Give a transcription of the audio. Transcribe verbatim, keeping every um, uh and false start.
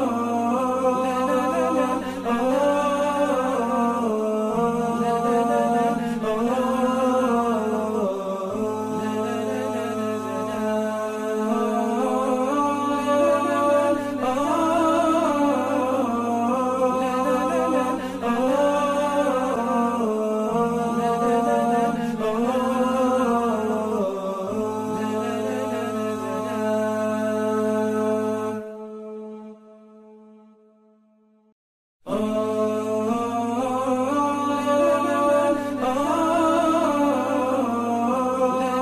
(no speech)